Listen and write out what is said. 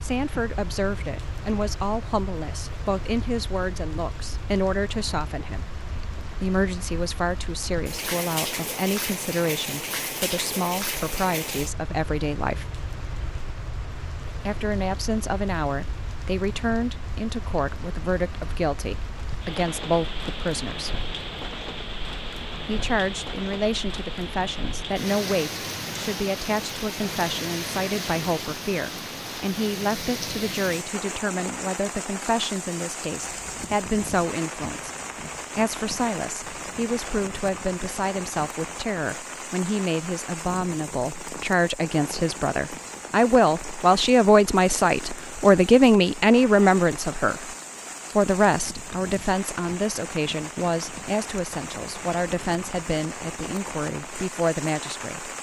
Sanford observed it, and was all humbleness, both in his words and looks, in order to soften him. The emergency was far too serious to allow of any consideration for the small proprieties of everyday life. After an absence of an hour, they returned into court with a verdict of guilty against both the prisoners. He charged, in relation to the confessions, that no weight should be attached to a confession incited by hope or fear, and he left it to the jury to determine whether the confessions in this case had been so influenced. As for Silas, he was proved to have been beside himself with terror when he made his abominable charge against his brother. I will, while she avoids my sight, or the giving me any remembrance of her. For the rest, our defense on this occasion was, as to essentials, what our defense had been at the inquiry before the magistrate.